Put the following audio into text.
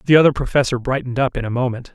The other professor brightened up in a moment.